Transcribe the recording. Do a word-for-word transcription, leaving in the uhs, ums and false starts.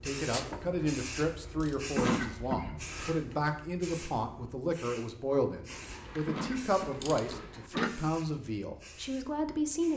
Take it out, cut it into strips three or four inches long. Put it back into the pot with the liquor it was boiled in. With a teacup of rice to three pounds of veal. She was glad to be seen